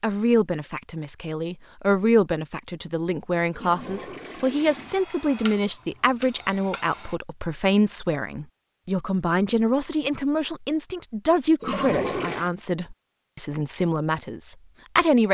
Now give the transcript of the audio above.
A real benefactor, Miss Cayley, a real benefactor to the link-wearing classes, for he has sensibly diminished the average annual output of profane swearing. Your combined generosity and commercial instinct does you credit, I answered. This is in similar matters. At any rate,